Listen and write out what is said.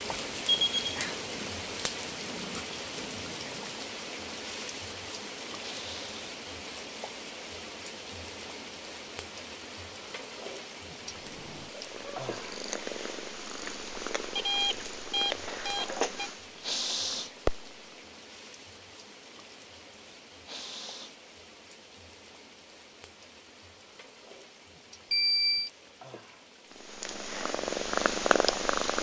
(no speech)